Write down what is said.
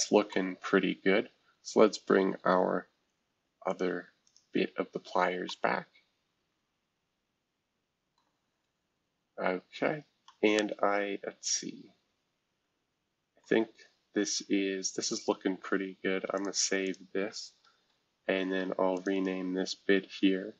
looking pretty good. So let's bring our other bit of the pliers back. Okay, and let's see. I think this is looking pretty good. I'm gonna save this, and then I'll rename this bit here